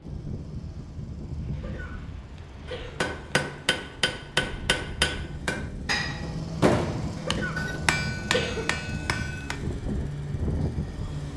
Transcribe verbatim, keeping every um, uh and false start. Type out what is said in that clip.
(no speech)